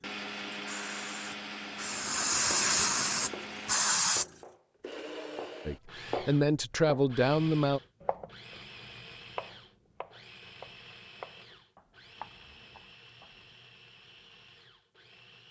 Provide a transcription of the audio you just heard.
And then to travel down the mountain.